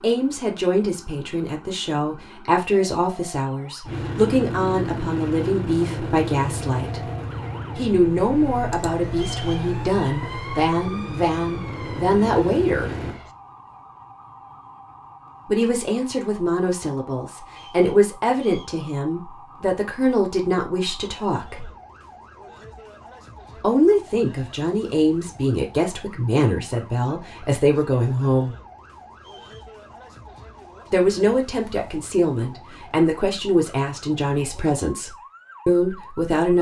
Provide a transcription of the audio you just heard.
Ames had joined his patron at the show after his office hours, looking on upon the living beef by gaslight. He knew no more about a beast when he'd done than that waiter. But he was answered with monosyllables, and it was evident to him that the colonel did not wish to talk. "Only think of Johnny Ames being at Guestwick Manor," said Belle, as they were going home. There was no attempt at concealment, and the question was asked in Johnny's presence. Soon, without another